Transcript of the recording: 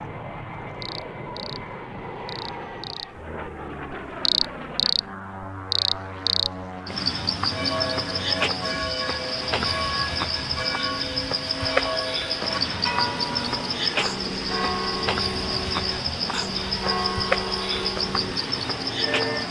(no speech)